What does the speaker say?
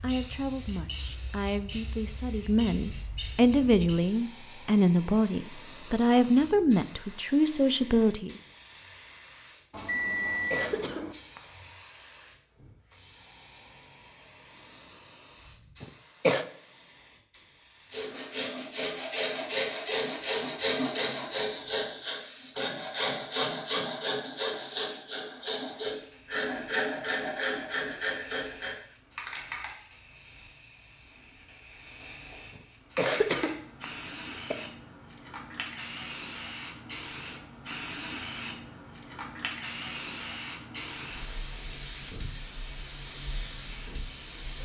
I have traveled much. I have deeply studied men, individually and in the body, but I have never met with true sociability.